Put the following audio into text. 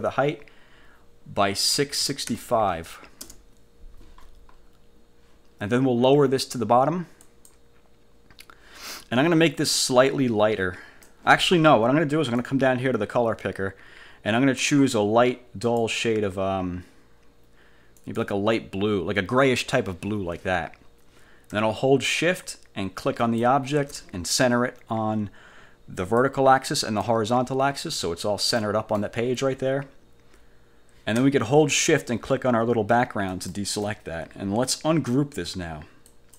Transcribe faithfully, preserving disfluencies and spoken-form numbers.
the height by six sixty-five. And then we'll lower this to the bottom. And I'm going to make this slightly lighter. Actually, no. What I'm going to do is I'm going to come down here to the color picker. And I'm going to choose a light, dull shade of, um, maybe like a light blue. Like a grayish type of blue like that. And then I'll hold shift and click on the object and center it on the vertical axis and the horizontal axis. So it's all centered up on that page right there. And then we could hold shift and click on our little background to deselect that. And let's ungroup this now.